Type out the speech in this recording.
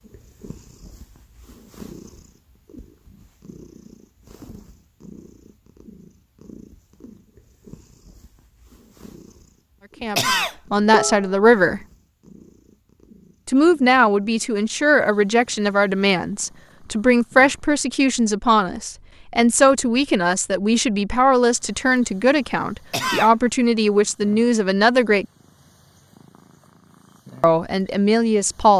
Our camp on that side of the river. To move now would be to ensure a rejection of our demands, to bring fresh persecutions upon us, and so to weaken us that we should be powerless to turn to good account the opportunity which the news of another great and Aemilius Paulus